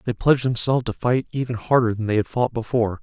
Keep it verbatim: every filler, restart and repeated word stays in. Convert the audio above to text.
They pledged themselves to fight even harder than they had fought before.